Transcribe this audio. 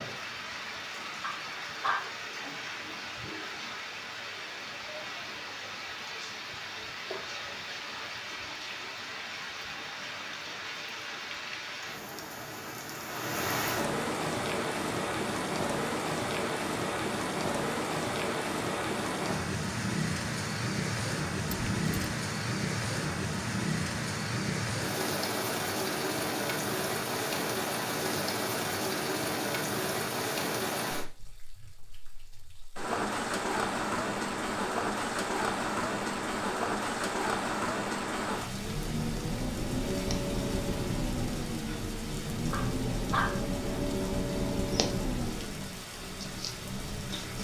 (no speech)